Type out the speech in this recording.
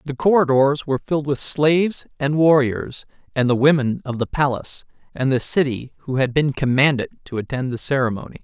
The corridors were filled with slaves and warriors, and the women of the palace, and the city who had been commanded to attend the ceremony.